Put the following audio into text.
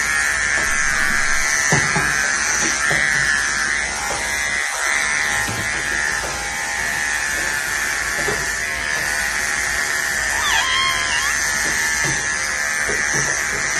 (no speech)